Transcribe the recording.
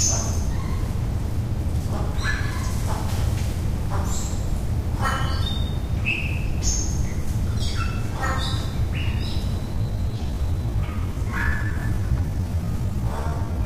(no speech)